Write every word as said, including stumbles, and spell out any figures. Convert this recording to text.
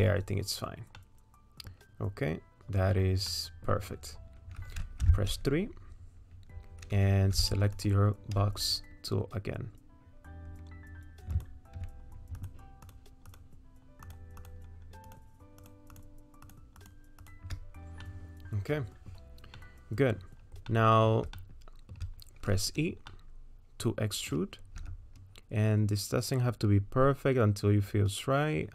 Yeah, I think it's fine. Okay, that is perfect. Press three and select your box tool again. Okay, good. Now press E to extrude, and this doesn't have to be perfect until you feel right.